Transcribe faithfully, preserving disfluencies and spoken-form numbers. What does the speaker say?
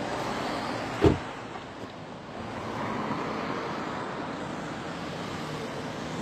(no speech)